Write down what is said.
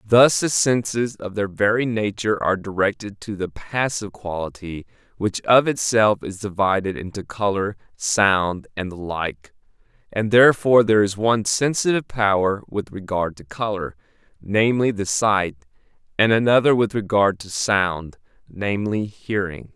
Thus, the senses of their very nature are directed to the passive quality, which of itself is divided into color, sound, and the like. And therefore there is one sensitive power with regard to color, namely the sight, and another with regard to sound, namely hearing.